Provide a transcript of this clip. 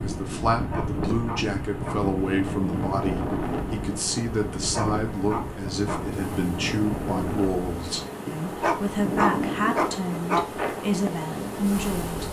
As the flap of the blue jacket fell away from the body, he could see that the side looked as if it had been chewed by wolves. With her back half turned, Isabel enjoyed